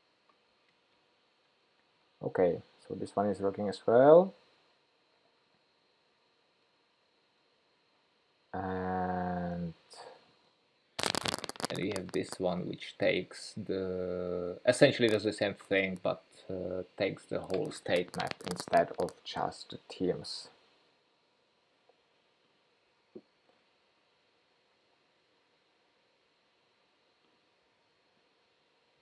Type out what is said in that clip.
Okay, so this one is working as well. And we have this one, which takes essentially does the same thing, but takes the whole state map instead of just the teams.